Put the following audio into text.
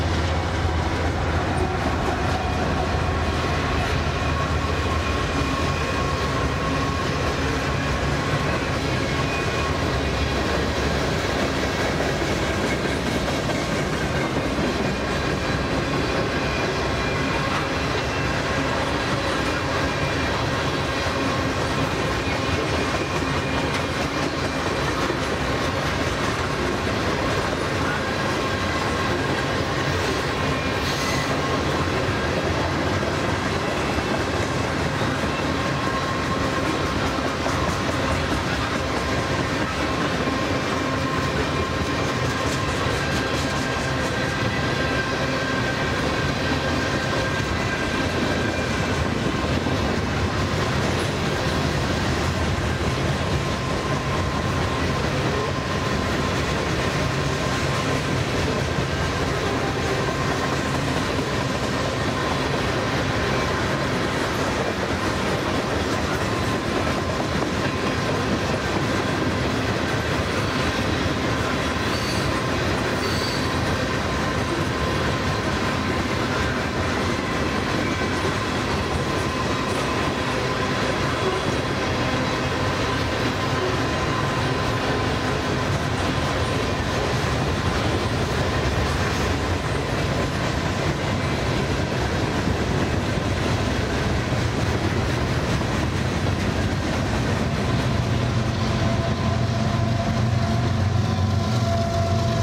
(no speech)